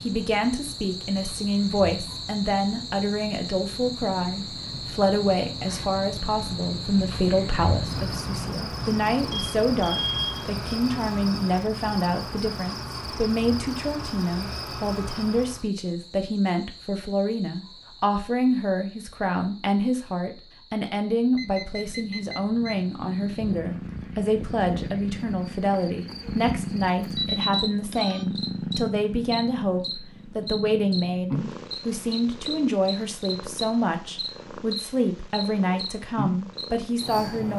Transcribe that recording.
He began to speak in a singing voice, and then, uttering a doleful cry, fled away as far as possible from the fatal palace of Soussio. The night was so dark that King Charming never found out the difference, but made to Troutina all the tender speeches that he meant for Florina, offering her his crown and his heart, and ending by placing his own ring on her finger as a pledge of eternal fidelity. Next night it happened the same, till they began to hope that the waiting maid, who seemed to enjoy her sleep so much, would sleep every night to come, but he saw her no